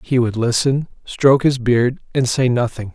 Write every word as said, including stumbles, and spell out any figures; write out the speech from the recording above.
He would listen, stroke his beard, and say nothing.